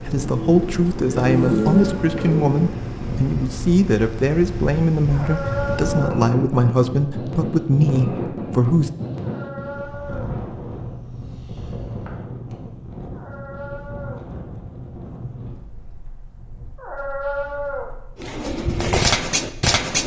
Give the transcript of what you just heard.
That is the whole truth, as I am an honest Christian woman, and you will see that if there is blame in the matter, it does not lie with my husband, but with me, for whose...